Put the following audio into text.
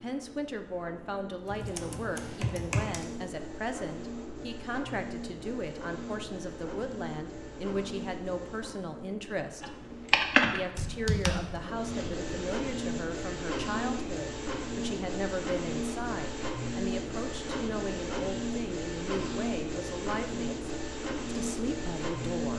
Hence Winterbourne found delight in the work even when, as at present, he contracted to do it on portions of the woodland in which he had no personal interest. The exterior of the house had been familiar to her from her childhood, but she had never been inside, and the approach to knowing an old thing in a new way was a lively. To sleep by your door,